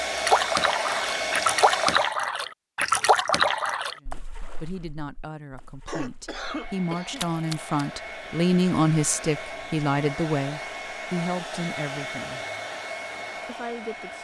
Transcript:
But he did not utter a complaint. He marched on in front. Leaning on his stick, he lighted the way. He helped in everything. If I get the